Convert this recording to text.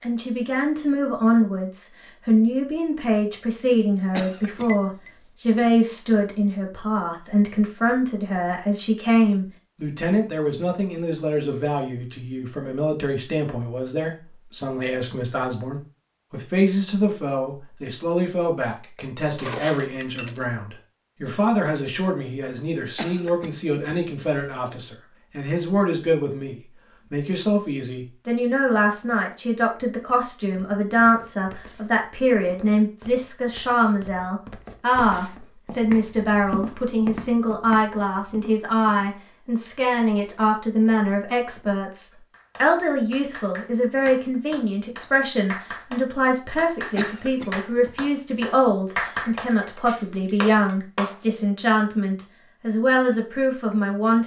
and she began to move onwards, her Nubian page preceding her as before. Gervaise stood in her path and confronted her as she came. "Lieutenant, there was nothing in those letters of value to you from a military standpoint, was there?" suddenly asked Miss Osborne. With faces to the foe, they slowly fell back, contesting every inch of ground. "Your father has assured me he has neither seen nor concealed any Confederate officer, and his word is good with me. Make yourself easy." "Then you know last night she adopted the costume of a dancer of that period named Ziska Charmazel." "Ah," said Mr. Barold, putting his single eyeglass into his eye and scanning it after the manner of experts. "Elderly youthful is a very convenient expression, and applies perfectly to people who refuse to be old and cannot possibly be young. This disenchantment, as well as a proof of my want